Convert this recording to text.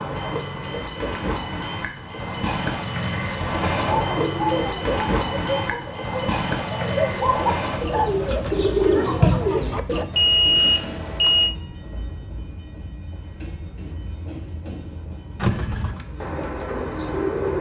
(no speech)